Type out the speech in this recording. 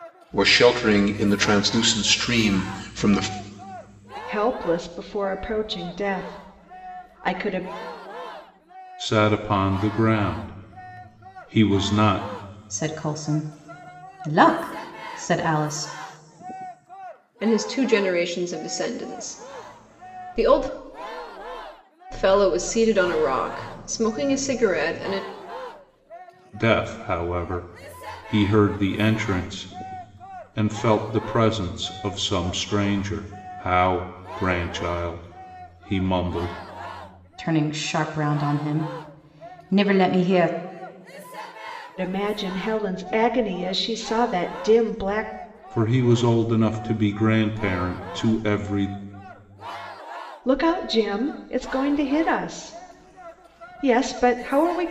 or sheltering in the translucent stream from the... Helpless before approaching death, I could have sat upon the ground. He was not, said Coulson. Luck, said Alice. And his 2 generations of descendants. The old fellow was seated on a rock, smoking a cigarette, and it... Deaf, however, he heard the entrance and felt the presence of some stranger. How, grandchild, he mumbled, turning sharp round on him. Never let me hear. Imagine Helen's agony as she saw that dim black... For he was old enough to be grandparent to every... Look out, Jim. It's going to hit us. Yes, but how are we